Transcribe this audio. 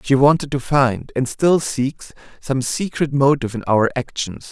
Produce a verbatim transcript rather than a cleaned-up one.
She wanted to find, and still seeks, some secret motive in our actions.